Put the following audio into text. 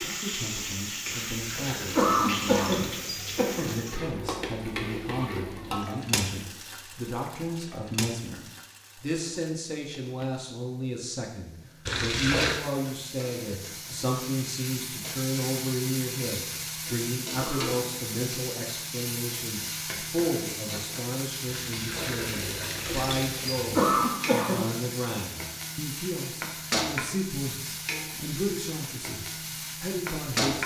and the tales have become pondered and mentioned. The doctrines of Mesmer. This sensation lasts only a second, but even while you stand there, something seems to turn over in your head, bringing uppermost the mental exclamation, full of astonishment and discouragement. Cries low on the ground. He feels the sequels and British officers, headed by his